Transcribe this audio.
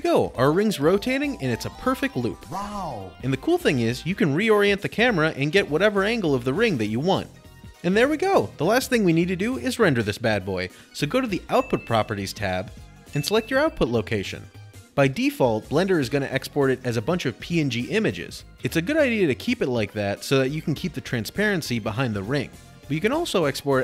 Go, our ring's rotating and it's a perfect loop. Wow. And the cool thing is you can reorient the camera and get whatever angle of the ring that you want. And there we go. The last thing we need to do is render this bad boy. So go to the Output Properties tab and select your output location. By default, Blender is going to export it as a bunch of PNG images. It's a good idea to keep it like that so that you can keep the transparency behind the ring. But you can also export